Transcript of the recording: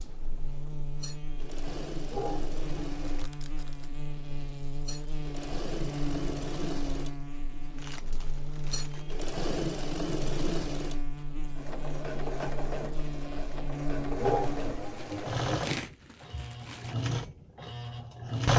(no speech)